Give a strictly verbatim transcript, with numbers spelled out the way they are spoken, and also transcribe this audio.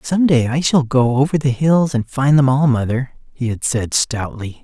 "Someday I shall go over the hills and find them all, Mother," he had said stoutly.